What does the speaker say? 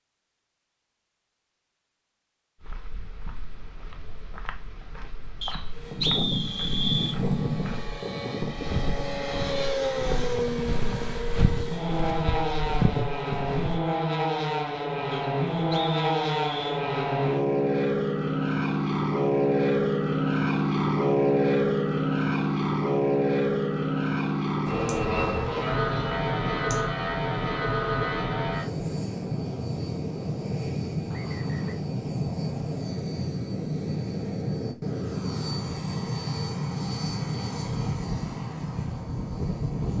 (no speech)